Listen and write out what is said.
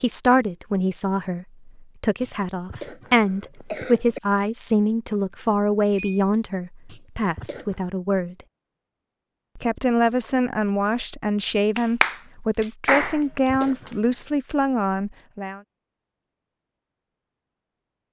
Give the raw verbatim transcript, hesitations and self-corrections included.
He started when he saw her, took his hat off, and, with his eyes seeming to look far away beyond her, passed without a word. Captain Levison, unwashed, unshaven, with a dressing gown loosely flung on, lounged